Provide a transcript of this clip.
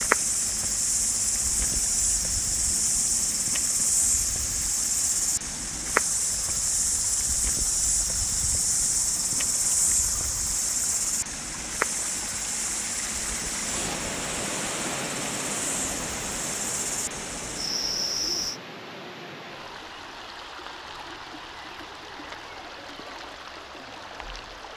(no speech)